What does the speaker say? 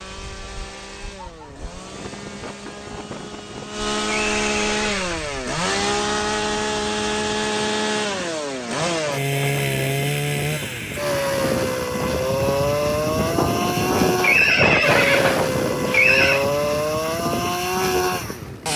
(no speech)